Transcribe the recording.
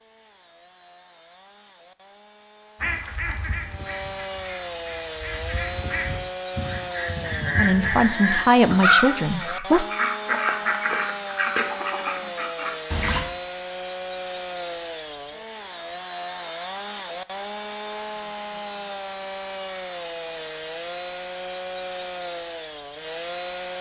And in front and tie up my children. Let's...